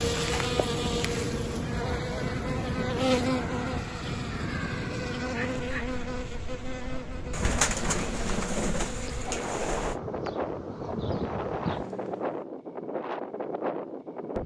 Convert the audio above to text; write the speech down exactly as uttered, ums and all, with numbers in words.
(no speech)